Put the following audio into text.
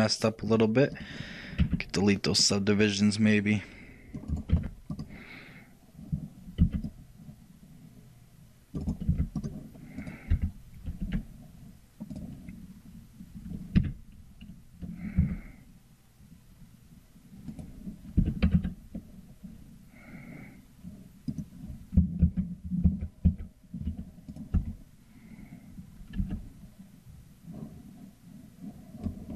messed up a little bit. Could delete those subdivisions maybe.